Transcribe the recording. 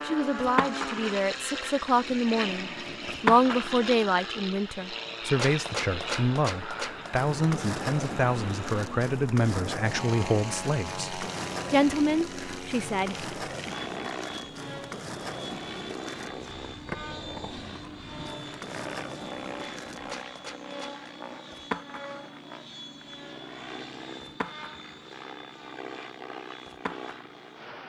She was obliged to be there at 6 o'clock in the morning, long before daylight in winter. Surveys the church, and lo, thousands and tens of thousands of her accredited members actually hold slaves. Gentlemen, she said,